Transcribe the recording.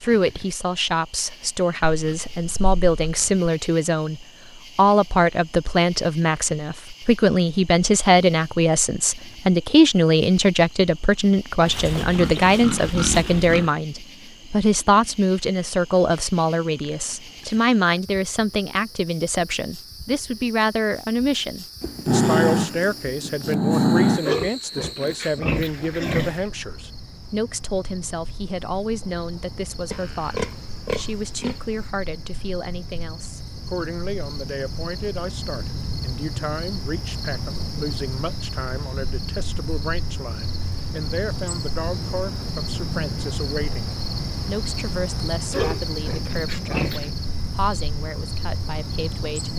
Through it he saw shops, storehouses, and small buildings similar to his own, all a part of the plant of Maxineff. Frequently he bent his head in acquiescence, and occasionally interjected a pertinent question under the guidance of his secondary mind. But his thoughts moved in a circle of smaller radius. To my mind, there is something active in deception. This would be rather an omission. The spiral staircase had been one reason against this place having been given to the Hampshires. Noakes told himself he had always known that this was her thought. She was too clear-hearted to feel anything else. Accordingly, on the day appointed, I started. In due time, reached Peckham, losing much time on a detestable branch line, and there found the dog cart of Sir Francis awaiting. Noakes traversed less rapidly the curved driveway, pausing where it was cut by a paved way to the